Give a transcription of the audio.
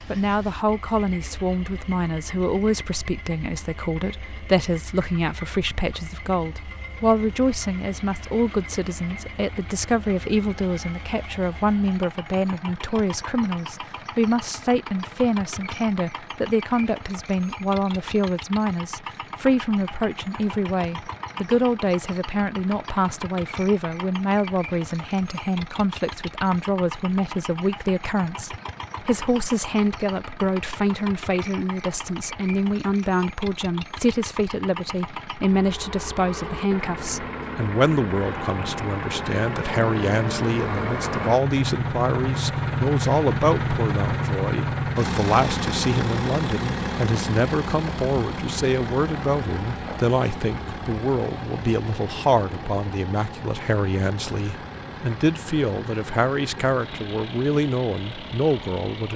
But now the whole colony swarmed with miners who were always prospecting, as they called it, that is, looking out for fresh patches of gold. While rejoicing, as must all good citizens, at the discovery of evildoers and the capture of one member of a band of notorious criminals, we must state in fairness and candour that their conduct has been, while on the field as miners, free from reproach in every way. The good old days have apparently not passed away forever, when mail robberies and hand-to-hand conflicts with armed robbers were matters of weekly occurrence. His horse's hand-gallop growed fainter and fainter in the distance, and then we unbound poor Jim, set his feet at liberty, and managed to dispose of the handcuffs. And when the world comes to understand that Harry Annesley, in the midst of all these inquiries, knows all about poor Mountjoy, was the last to see him in London, and has never come forward to say a word about him, then I think the world will be a little hard upon the immaculate Harry Annesley, and did feel that if Harry's character were really known, no girl would